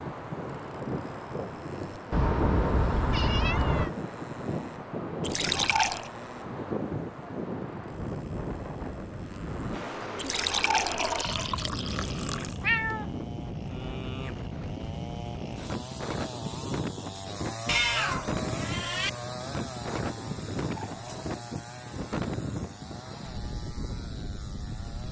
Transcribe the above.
(no speech)